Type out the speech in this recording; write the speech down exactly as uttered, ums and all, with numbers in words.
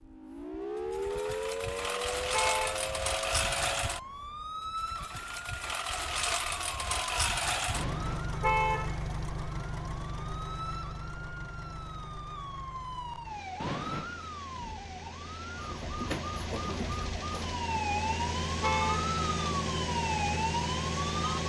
(no speech)